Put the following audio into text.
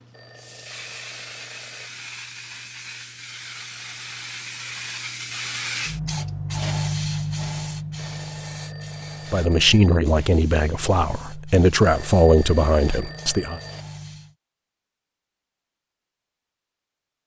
by the machinery like any bag of flour, and the trap falling to behind him. It's the